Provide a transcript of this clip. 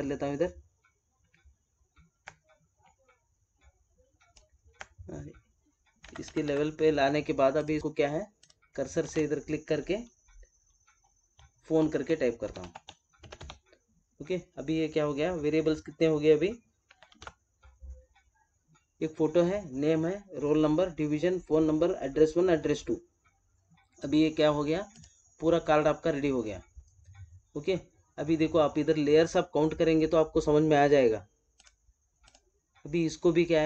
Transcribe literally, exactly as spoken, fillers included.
कर लेता हूँ इधर। इसके लेवल पे लाने के बाद अभी इसको क्या है, कर्सर से इधर क्लिक करके फोन करके टाइप करता हूँ। ओके, अभी ये क्या हो गया, वेरिएबल्स कितने हो गए, अभी एक फोटो है, नेम है, roll number, division, phone number, address one, address to. अभी ये क्या हो गया, पूरा कार्ड आपका रेडी हो गया। ओके, अभी देखो आप इधर लेयर्स आप काउंट करेंगे तो आपको समझ में आ जाएगा। अभी इसको भी क्या है